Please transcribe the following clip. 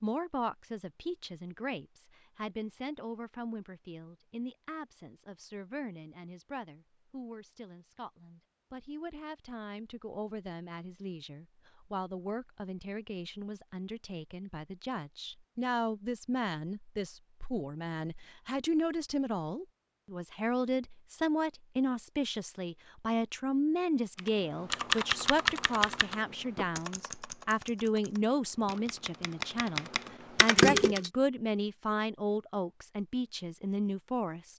More boxes of peaches and grapes had been sent over from Wimperfield in the absence of Sir Vernon and his brother, who were still in Scotland, but he would have time to go over them at his leisure, while the work of interrogation was undertaken by the judge. "Now this poor man, had you noticed him at all?" It was heralded somewhat inauspiciously by a tremendous gale which swept across the Hampshire Downs, after doing no small mischief in the Channel, and wrecking a good many fine old oaks and beeches in the New Forest.